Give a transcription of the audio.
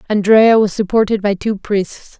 Andrea was supported by 2 priests.